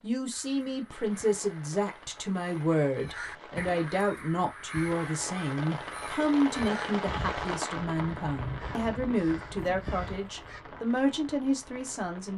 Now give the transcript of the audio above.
You see me, princess, exact to my word, and I doubt not you are the same, come to make me the happiest of mankind. I had removed to their cottage the merchant and his 3 sons, and